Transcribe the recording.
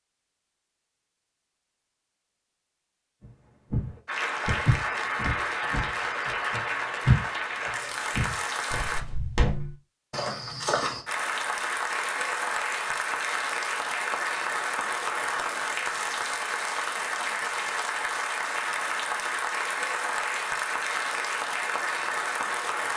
(no speech)